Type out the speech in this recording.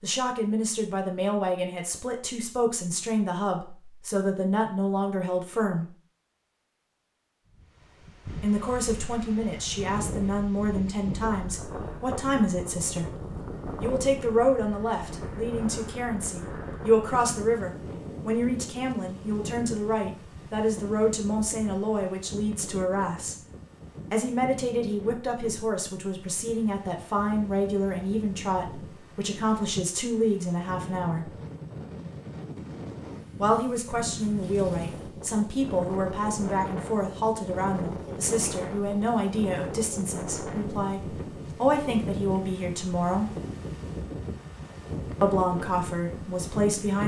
The shock administered by the mail wagon had split 2 spokes and strained the hub, so that the nut no longer held firm. In the course of 20 minutes, she asked the nun more than 10 times, "What time is it, sister?" "You will take the road on the left, leading to Carency. You will cross the river. When you reach Camlin, you will turn to the right. That is the road to Mont Saint-Éloi, which leads to Arras." As he meditated, he whipped up his horse, which was proceeding at that fine, regular, and even trot which accomplishes 2 leagues in half an hour. While he was questioning the wheelwright, some people who were passing back and forth halted around him. The sister, who had no idea of distances, replied, "Oh, I think that he will be here tomorrow." A Blanc coffer was placed behind